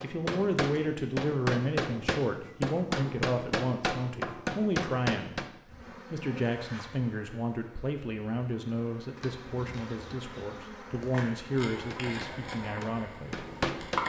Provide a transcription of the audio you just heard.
If you order the waiter to deliver him anything short, he won't drink it off at once, won't he? Only try him." Mr. Jackson's fingers wandered playfully around his nose at this portion of his discourse, to warn his hearers that he was speaking ironically.